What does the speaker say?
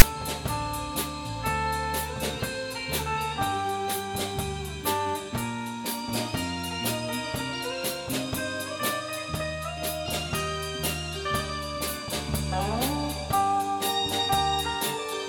(no speech)